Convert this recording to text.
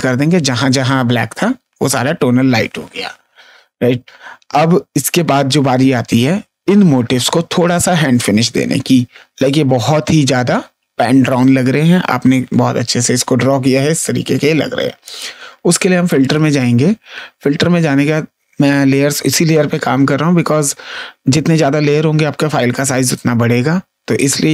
कर देंगे, जहां जहां ब्लैक था वो सारा टोनल लाइट हो गया, राइट। अब इसके बाद जो बारी आती है इन मोटिव्स को थोड़ा सा हैंड फिनिश देने की। लाइक ये बहुत ही ज्यादा पैन ड्राउन लग रहे हैं, आपने बहुत अच्छे से इसको ड्रॉ किया है, इस तरीके के लग रहे हैं। उसके लिए हम फिल्टर में जाएंगे। फिल्टर में जाने के बाद मैं लेयर्स इसी लेयर पे काम कर रहा हूँ बिकॉज जितने ज़्यादा लेयर होंगे आपका फाइल का साइज उतना बढ़ेगा, तो इसलिए